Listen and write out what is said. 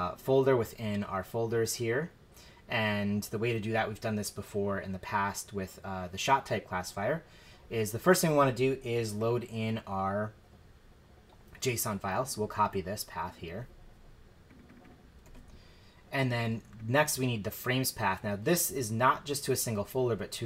folder within our folders here. And the way to do that, we've done this before in the past with the shot type classifier, is the first thing we want to do is load in our JSON file. So we'll copy this path here. And then next we need the frames path. Now this is not just to a single folder, but to